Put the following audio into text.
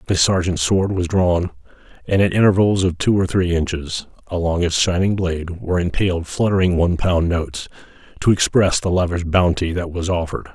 The sergeant's sword was drawn, and at intervals of 2 or 3 inches along its shining blade were impaled fluttering 1-pound notes to express the lavish bounty that was offered.